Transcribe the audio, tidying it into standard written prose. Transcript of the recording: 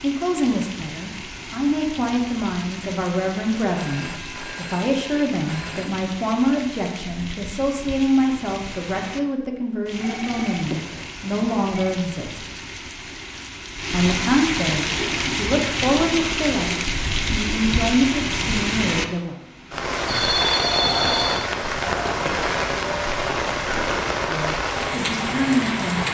In closing this letter, I may quiet the minds of our reverend brethren if I assure them that my former objection to associating myself directly with the conversion of Romania no longer exists. On the contrary, we look forward with delight to the enjoyment of seeing the Lady of Light. This is Anne Nicholas.